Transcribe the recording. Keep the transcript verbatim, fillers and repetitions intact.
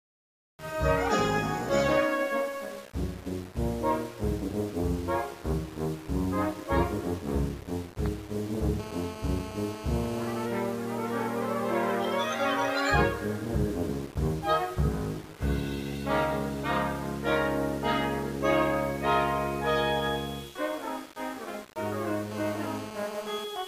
(no speech)